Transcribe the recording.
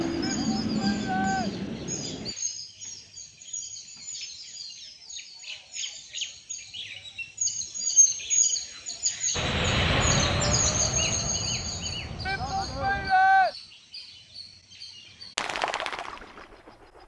(no speech)